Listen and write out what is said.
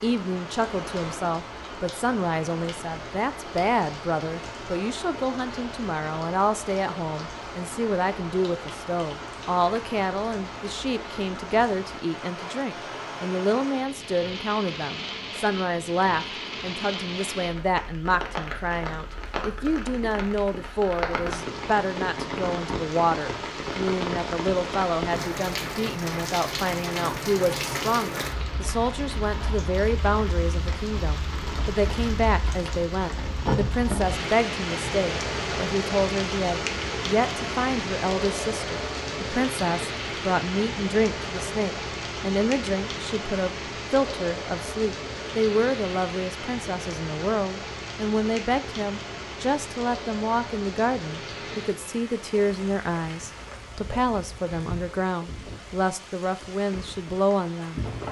Evening chuckled to himself, but Sunrise only said, "That's bad, brother, but you shall go hunting tomorrow, and I'll stay at home and see what I can do with the stove." All the cattle and the sheep came together to eat and to drink, and the little man stood and counted them. Sunrise laughed and tugged him this way and that and mocked him, crying out, "If you do not know the ford, it is better not to go into the water," meaning that the little fellow had begun to beat him without finding out who was the stronger. The soldiers went to the very boundaries of the kingdom, but they came back as they went. The princess begged him to stay, but he told her he had yet to find her eldest sister. The princess brought meat and drink to the snake, and in the drink she put a philter of sleep. They were the loveliest princesses in the world, and when they begged him just to let them walk in the garden, he could see the tears in their eyes. The palace for them underground, lest the rough winds should blow on them.